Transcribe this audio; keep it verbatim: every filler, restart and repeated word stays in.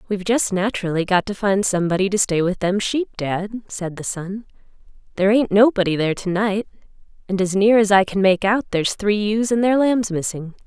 "We've just naturally got to find somebody to stay with them sheep, Dad," said the son. "There ain't nobody there tonight, and as near as I can make out there's three ewes and their lambs missing."